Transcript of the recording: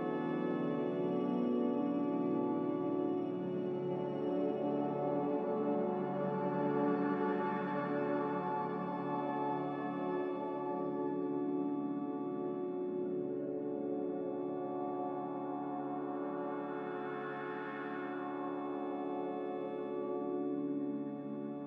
(no speech)